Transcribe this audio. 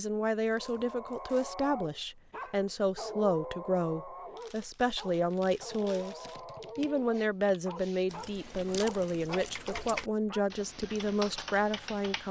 and why they are so difficult to establish and so slow to grow, especially on light soils, even when their beds have been made deep and liberally enriched with what one judges to be the most gratifying